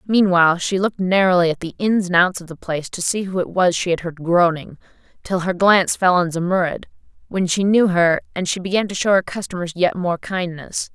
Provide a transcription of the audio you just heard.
Meanwhile, she looked narrowly at the ins and outs of the place to see who it was she had heard groaning, till her glance fell on Zumurrud, when she knew her, and she began to show her customers yet more kindness.